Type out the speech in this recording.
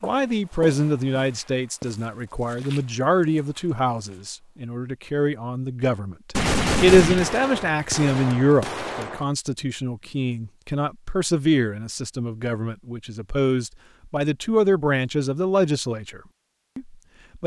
why the President of the United States does not require the majority of the two houses in order to carry on the government. It is an established axiom in Europe that a constitutional king cannot persevere in a system of government which is opposed by the two other branches of the legislature.